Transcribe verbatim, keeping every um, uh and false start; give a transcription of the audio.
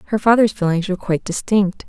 Her father's feelings were quite distinct.